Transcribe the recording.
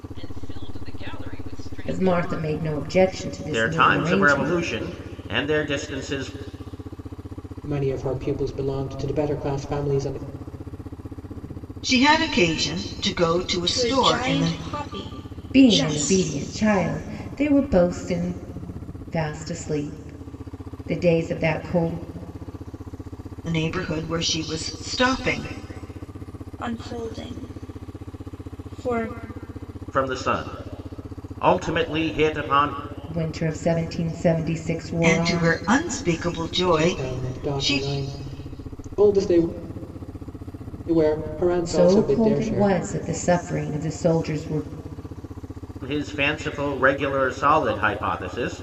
and filled the gallery with strange... As Martha made no objection to this their times of revolution and their distances... Many of her pupils belonged to the better class families of... She had occasion to go to a store in the... Being an obedient child, they were both soon fast asleep. The days of that cold... The neighborhood where she was stopping. Unfolding. From the sun. Ultimately hit upon... Winter of 1776 wore and to her unspeakable joy, she... Old as they were, her aunts also did their share. So cold it was that the suffering of the soldiers were... His fanciful, regular, solid hypothesis